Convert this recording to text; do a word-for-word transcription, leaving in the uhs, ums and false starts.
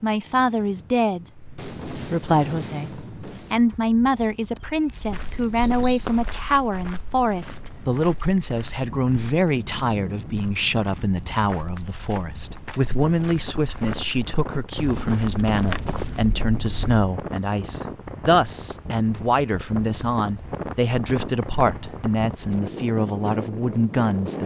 "My father is dead," replied Jose. "And my mother is a princess who ran away from a tower in the forest." The little princess had grown very tired of being shut up in the tower of the forest. With womanly swiftness, she took her cue from his manna and turned to snow and ice. Thus, and wider from this on, they had drifted apart, nets in the fear of a lot of wooden guns that